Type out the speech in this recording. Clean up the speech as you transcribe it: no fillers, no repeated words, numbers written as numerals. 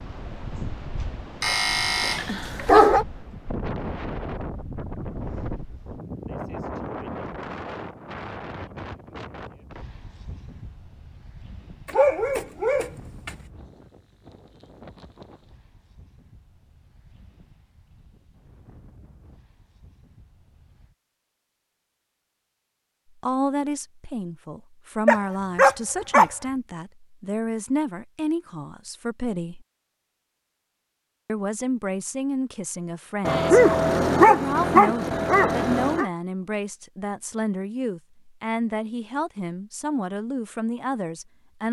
All that is painful from our lives to such an extent that there is never any cause for pity. There was embracing and kissing of friends. Ralph noted that no man embraced that slender youth, and that he held him somewhat aloof from the others,